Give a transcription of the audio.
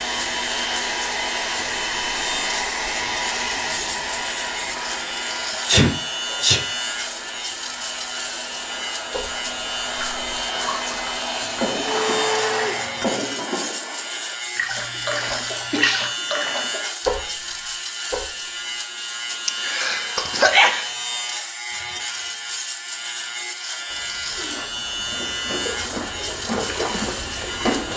(no speech)